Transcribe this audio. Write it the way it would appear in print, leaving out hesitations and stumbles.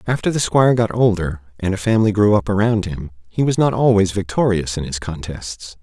After the squire got older, and a family grew up around him, he was not always victorious in his contests.